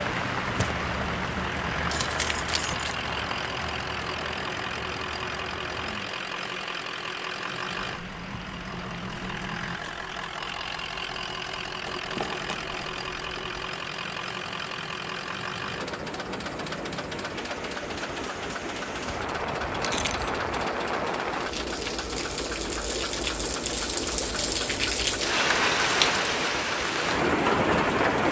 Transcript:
(no speech)